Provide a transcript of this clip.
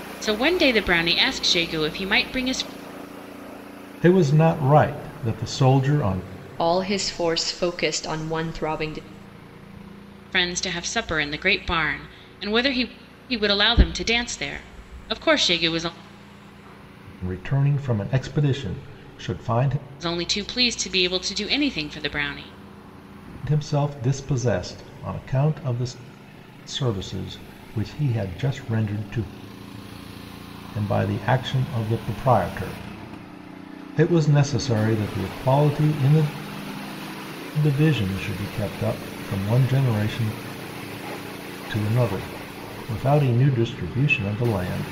So one day the brownie asked Jago if he might bring his... It was not right that the soldier on... all his force focused on one throbbing... friends to have supper in the great barn, and whether he would allow them to dance there. Of course Jago was... returning from an expedition should find... was only too pleased to be able to do anything for the brownie. Himself dispossessed on account of the services which he had just rendered to... and by the action of the proprietor. It was necessary that the equality in the division should be kept up from one generation to another. Without a new distribution of the land,